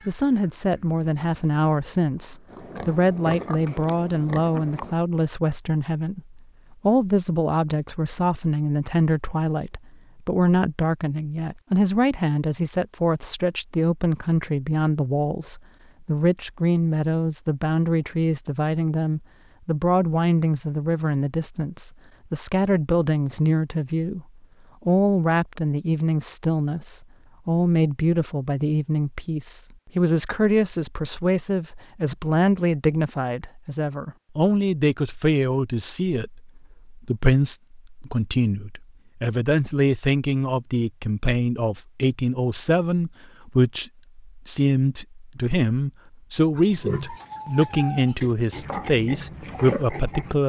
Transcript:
The sun had set more than half an hour since. The red light lay broad and low in the cloudless western heaven. All visible objects were softening in the tender twilight, but were not darkening yet. On his right hand, as he set forth, stretched the open country beyond the walls, the rich green meadows, the boundary trees dividing them, the broad windings of the river in the distance, the scattered buildings near to view, all wrapped in the evening's stillness, all made beautiful by the evening peace. He was as courteous, as persuasive, as blandly dignified as ever. Only they could fail to see it, the prince continued, evidently thinking of the campaign of 1807, which seemed to him so recent, looking into his face with a particular